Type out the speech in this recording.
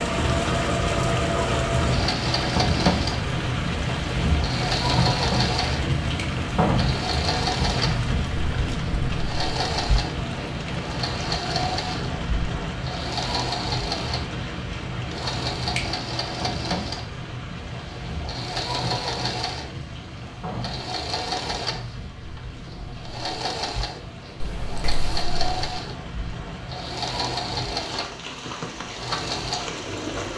(no speech)